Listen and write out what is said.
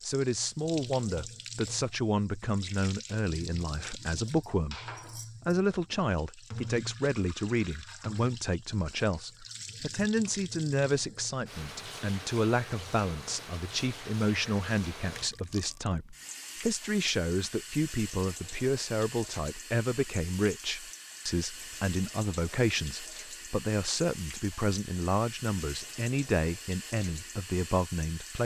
So it is small wonder that such a one becomes known early in life as a bookworm. As a little child, he takes readily to reading and won't take to much else. A tendency to nervous excitement and to a lack of balance are the chief emotional handicaps of this type. History shows that few people of the pure cerebral type ever became rich, and in other vocations, but they are certain to be present in large numbers any day in any of the above-named places.